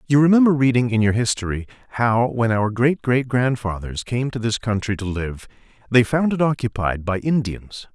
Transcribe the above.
You remember reading in your history how, when our great-great-grandfathers came to this country to live, they found it occupied by Indians.